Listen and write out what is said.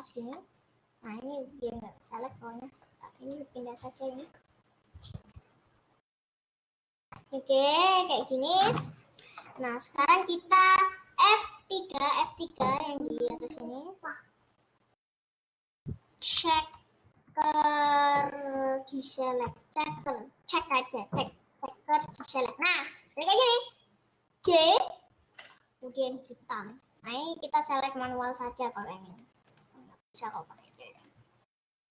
xíu. Như kia là select rồi nhé. Tạo thấy pindah saja ini. Oke, kayak gini. Nah, sekarang kita F3 yang di atas ini. Checker deselect, cek aja, checker deselect. Nah, kayak gini. G, kemudian hitam. Nah, ini kita select manual saja kalau yang ini. Nggak bisa kalau pakai C.